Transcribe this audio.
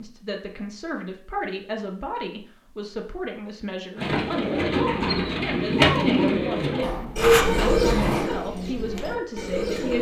that the Conservative Party as a body was supporting this measure under the he was bound to say that he